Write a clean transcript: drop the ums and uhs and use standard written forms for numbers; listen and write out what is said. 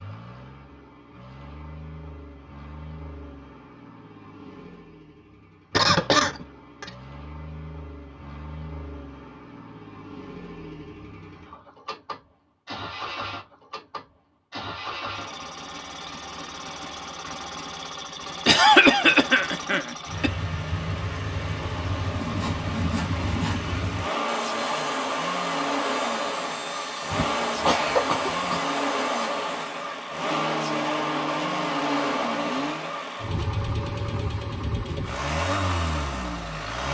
(no speech)